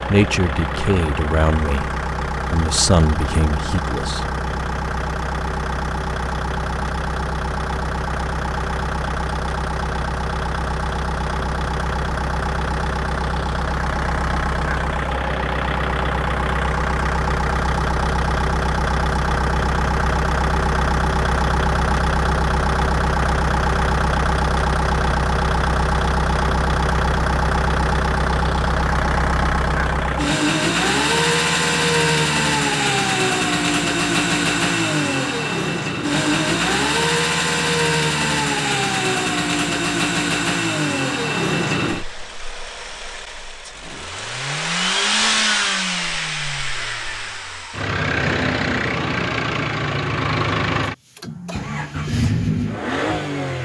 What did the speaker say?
Nature decayed around me, and the sun became heatless.